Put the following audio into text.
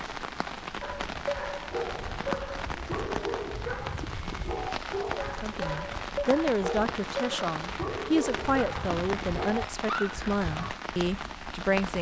company. Then there is Dr. Teshon. He is a quiet fellow with an unexpected smile. To bring things